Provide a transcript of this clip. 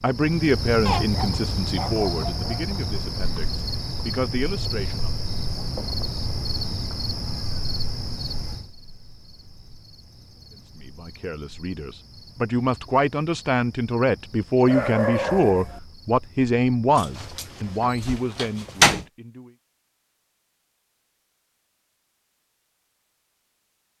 I bring the apparent inconsistency forward at the beginning of this appendix because the illustration of it. Me by careless readers. But you must quite understand Tintoret before you can be sure what his aim was and why he was then right in doing.